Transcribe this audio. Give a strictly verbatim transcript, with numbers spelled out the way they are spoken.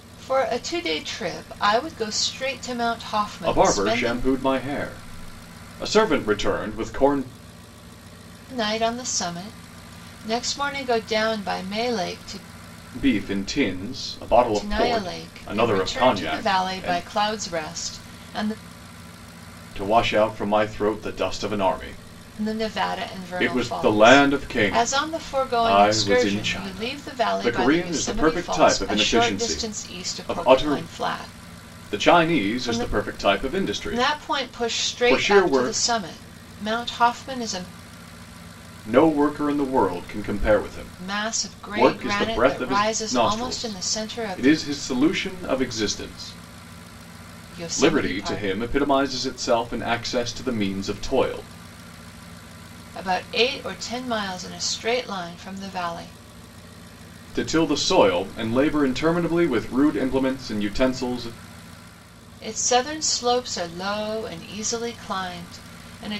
For a two-day trip, I would go straight to Mount Hoffman. A barber shampooed my hair. A servant returned with corn... Night on the summit. Next morning go down by May Lake to... Beef in tins, a bottle of port, Lake, another of cognac, to the valley by Cloud's Rest, and the... To wash out from my throat the dust of an army. The Nevada and Vernal It was Falls. The land of kings. As on the foregoing I excursion, was in you leave the valley the by Korean the Yosemite is the perfect Falls, type of inefficiency, a short distance east of, of utter Flat. The Chinese From is the, the perfect type of industry. From that point, push straight up work, to the summit. Mount Hoffman is a... No worker in the world can compare with him. Mass of gray work granite is the breath that of his rises nostrils. Almost in the center of... It is his solution of existence. Yosemite Liberty Park. To him epitomizes itself in access to the means of toil. About eight or ten miles in a straight line from the valley. To till the soil and labor interminably with rude implements and utensils. Its southern slopes are low and easily climbed, and a